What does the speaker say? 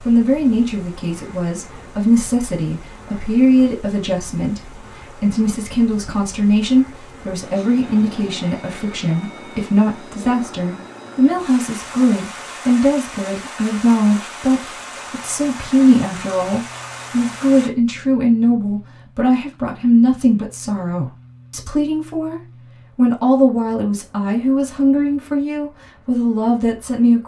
From the very nature of the case, it was, of necessity, a period of adjustment, and to Mrs. Kendall's consternation, there was every indication of friction, if not disaster. The Mill House is good, and does good, I acknowledge, but it's so puny after all. He is good and true and noble, but I have brought him nothing but sorrow. What is pleading for? When all the while it was I who was hungering for you, with a love that set me